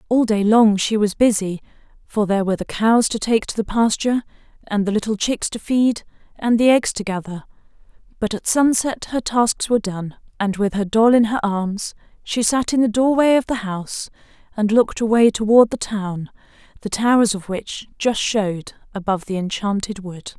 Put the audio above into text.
All day long she was busy, for there were the cows to take to the pasture, and the little chicks to feed, and the eggs to gather. But at sunset her tasks were done, and with her doll in her arms, she sat in the doorway of the house and looked away toward the town, the towers of which just showed above the enchanted wood.